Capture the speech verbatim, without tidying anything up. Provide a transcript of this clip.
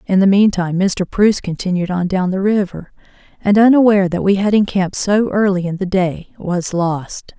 In the meantime, Mister Preuss continued on down the river, and unaware that we had encamped so early in the day, was lost.